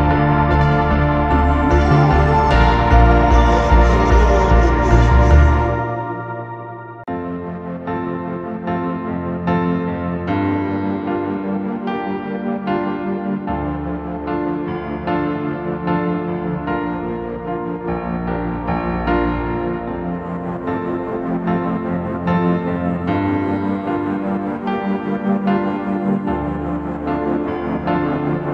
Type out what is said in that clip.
(no speech)